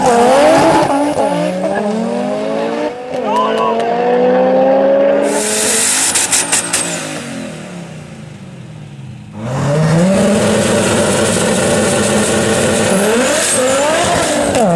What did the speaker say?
(no speech)